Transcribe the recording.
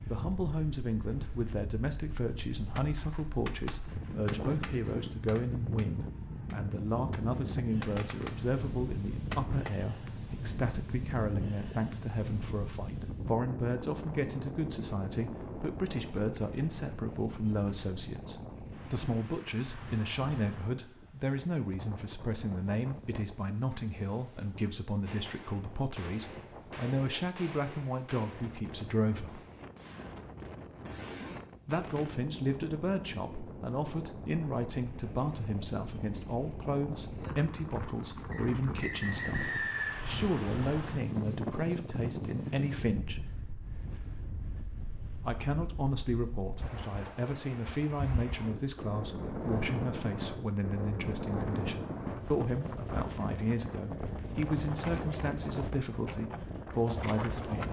The humble homes of England, with their domestic virtues and honeysuckle porches, urge both heroes to go in and win, and the lark and other singing birds are observable in the upper air, ecstatically carolling their thanks to heaven for a fight. Foreign birds often get into good society, but British birds are inseparable from low associates. To small butchers, in a shy neighbourhood, there is no reason for suppressing the name. It is by Notting Hill and gives upon the district called the Potteries. I know a shaggy black and white dog who keeps a drover. That goldfinch lived at a bird shop and offered, in writing, to barter himself against old clothes, empty bottles, or even kitchen stuff. Surely a low thing and a depraved taste in any finch. I cannot honestly report that I have ever seen a feline matron of this class washing her face when in an interesting condition. Saw him about 5 years ago. He was in circumstances of difficulty caused by this failing.